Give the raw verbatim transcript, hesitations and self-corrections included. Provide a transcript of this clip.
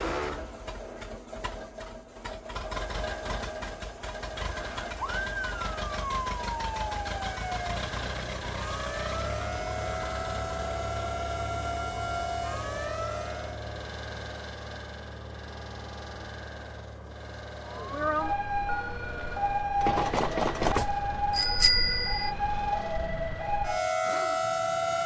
(no speech)